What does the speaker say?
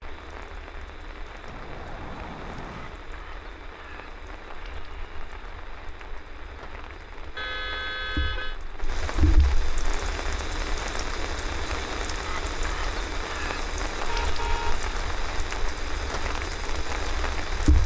(no speech)